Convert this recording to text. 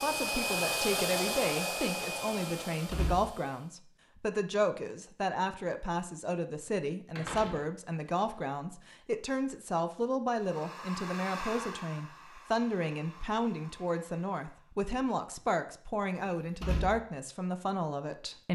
Lots of people that take it every day think it's only the train to the golf grounds. But the joke is that after it passes out of the city and the suburbs and the golf grounds, it turns itself little by little into the Mariposa train, thundering and pounding towards the north, with Hemlock sparks pouring out into the darkness from the funnel of it.